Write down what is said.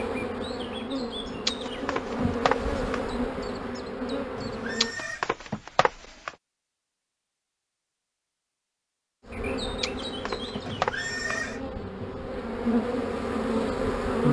(no speech)